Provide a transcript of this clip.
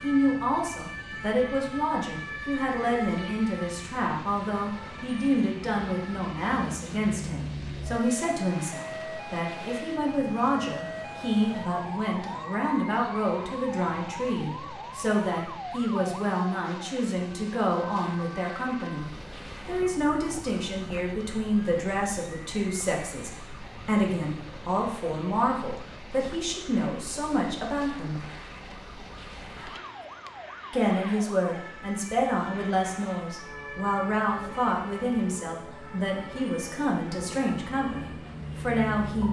He knew also that it was Roger who had led him into this trap, although he deemed it done with no malice against him. So he said to himself that if he went with Roger, he but went a roundabout road to the dry tree, so that he was well nigh choosing to go on with their company. There is no distinction here between the dress of the two sexes, and again, all four marveled that he should know so much about them. Ken at his word, and sped on with less noise, while Ralph thought within himself that he was come into strange company, for now he